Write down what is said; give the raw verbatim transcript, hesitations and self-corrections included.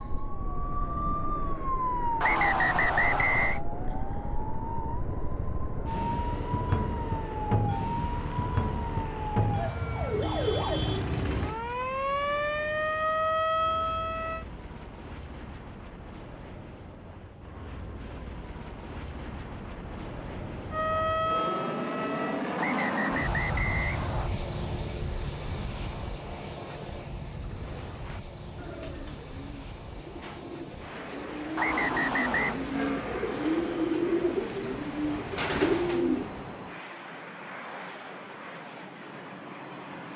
(no speech)